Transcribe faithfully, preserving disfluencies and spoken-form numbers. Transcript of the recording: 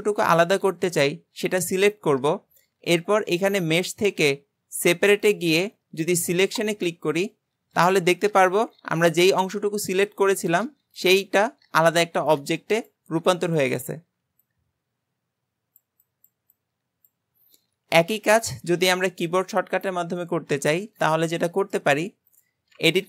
টুকু আলাদা করতে চাই সেটা সিলেক্ট করব। এরপর এখানে মেশ থেকে সেপারেটে গিয়ে যদি সিলেকশনে ক্লিক করি তাহলে দেখতে পারবো আমরা যেই অংশটুকু সিলেক্ট করেছিলাম সেইটা আলাদা একটা অবজেক্টে রূপান্তর হয়ে গেছে। একই কাজ যদি আমরা কিবোর্ড শর্টকাটের মাধ্যমে করতে চাই তাহলে যেটা করতে পারি, এডিট